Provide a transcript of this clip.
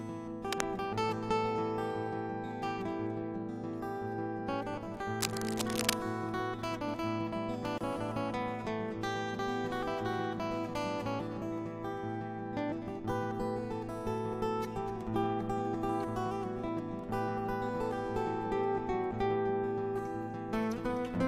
(no speech)